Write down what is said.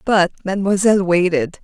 But Mademoiselle waited.